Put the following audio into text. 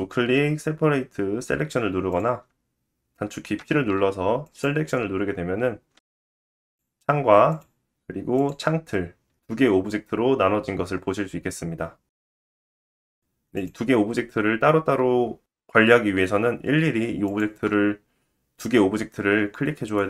우클릭 세퍼레이트 셀렉션을 누르거나 단축키 P를 눌러서 셀렉션을 누르게 되면은 창과 그리고 창틀 두 개의 오브젝트로 나눠진 것을 보실 수 있겠습니다. 네, 이 두 개의 오브젝트를 따로따로 관리하기 위해서는 일일이 이 오브젝트를 두 개의 오브젝트를 클릭해 줘야